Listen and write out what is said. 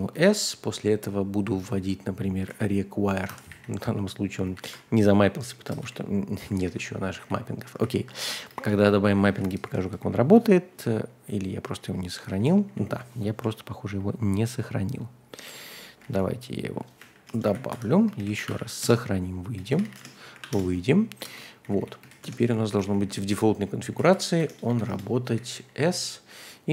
S, после этого буду вводить, например, require. В данном случае он не замапился, потому что нет еще наших маппингов. Окей. Когда добавим маппинги, покажу, как он работает. Или я просто его не сохранил. Да, я просто, похоже, его не сохранил. Давайте я его добавлю. Еще раз сохраним, выйдем. Вот. Теперь у нас должно быть в дефолтной конфигурации он работать S.